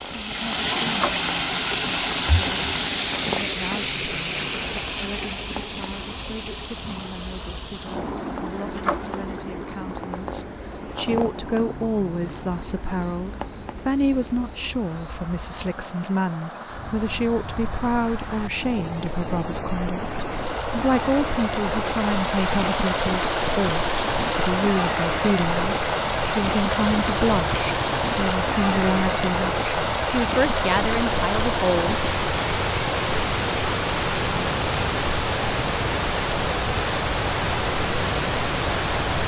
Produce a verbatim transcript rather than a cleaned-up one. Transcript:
Iya, betul banget. Technology makes elegance look larger so that fitting in a noble figure and lofty serenity of countenance, she ought to go always thus apparelled. Fanny was not sure, from Missus Slickson's manner, whether she ought to be proud or ashamed of her brother's conduct, and like all people who try and take other people's "ought" for the rule of their feelings, she was inclined to blush at any singularity which, to a first gathering pile behold,